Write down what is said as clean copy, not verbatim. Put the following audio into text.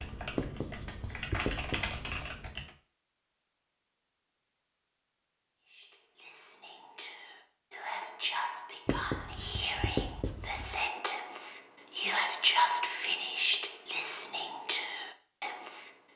(no speech)